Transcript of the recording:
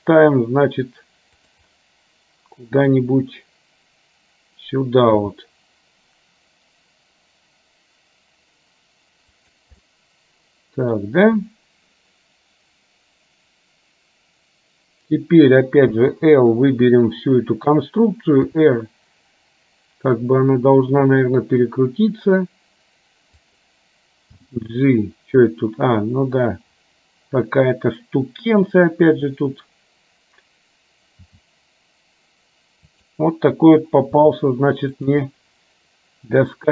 ставим, значит, куда-нибудь сюда вот. Так, да? Теперь опять же L выберем всю эту конструкцию. R, как бы она должна, наверное, перекрутиться. G, что это тут? А, ну да, какая-то штукенция опять же тут. Вот такой вот попался, значит, мне доска.